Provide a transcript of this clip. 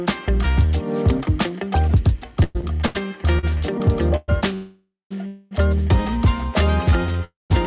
(no speech)